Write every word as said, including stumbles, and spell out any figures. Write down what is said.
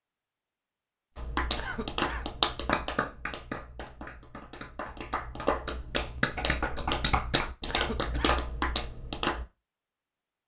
(no speech)